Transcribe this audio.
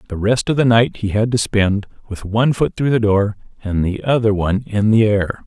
The rest of the night he had to spend with one foot through the door and the other one in the air.